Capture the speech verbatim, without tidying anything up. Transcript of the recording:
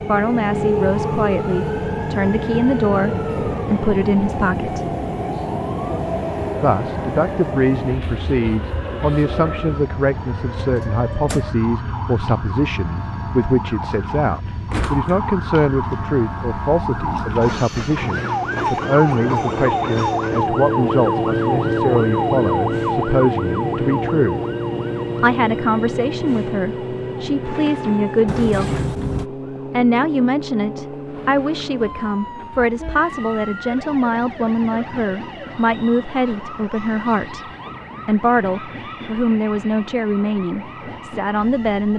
Farnell Massey rose quietly, turned the key in the door, and put it in his pocket. Thus, deductive reasoning proceeds on the assumption of the correctness of certain hypotheses or suppositions with which it sets out. It is not concerned with the truth or falsity of those suppositions, but only with the question as to what results must necessarily follow, supposing them to be true. I had a conversation with her. She pleased me a good deal. And now you mention it, I wish she would come, for it is possible that a gentle, mild woman like her might move Hetty to open her heart. And Bartle, for whom there was no chair remaining, sat on the bed in the